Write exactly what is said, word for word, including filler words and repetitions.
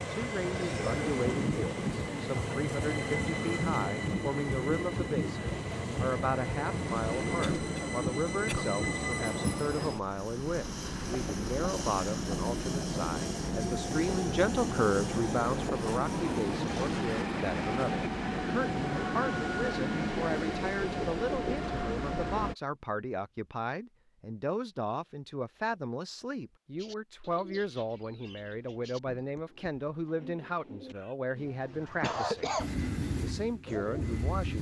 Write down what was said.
Two ranges of undulating hills, some three hundred fifty feet high, forming the rim of the basin, are about a half mile apart, while the river itself is perhaps a third of a mile in width, leaving narrow bottoms on alternate sides, as the stream in gentle curves rebounds from a rocky base of one hill to that of another. The curtain had hardly risen before I retired to the little anteroom of the box our party occupied, and dozed off into a fathomless sleep. You were twelve years old when he married a widow by the name of Kendall who lived in Houghtonsville, where he had been practicing. The same curate whom Washington